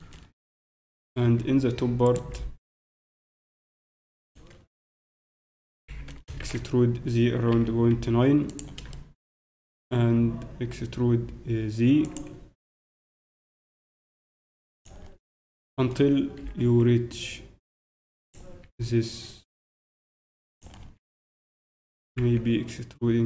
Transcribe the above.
and in the top part extrude Z around 0.9 and extrude Z until you reach this, maybe extruding